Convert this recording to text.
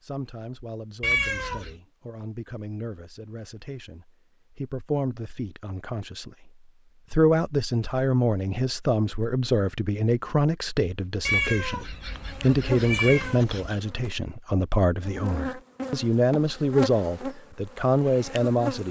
Sometimes, while absorbed in study, or on becoming nervous at recitation, he performed the feat unconsciously. Throughout this entire morning his thumbs were observed to be in a chronic state of dislocation, indicating great mental agitation on the part of the owner. It was unanimously resolved that Conway's animosity